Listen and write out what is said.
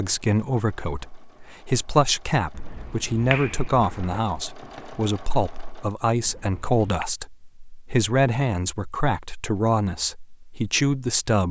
dogskin overcoat. His plush cap, which he never took off in the house, was a pulp of ice and coal dust. His red hands were cracked to rawness. He chewed the stub